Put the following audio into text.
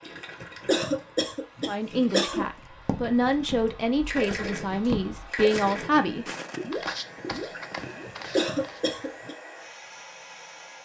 Fine English cat, but none showed any trace of the Siamese, being all tabby.